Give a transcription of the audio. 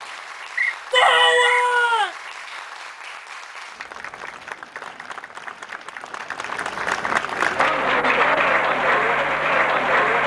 (no speech)